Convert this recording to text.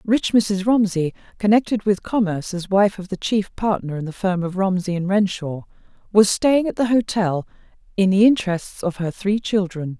Rich Mrs. Romsey, connected with commerce as wife of the chief partner in the firm of Romsey & Renshaw, was staying at the hotel in the interests of her 3 children.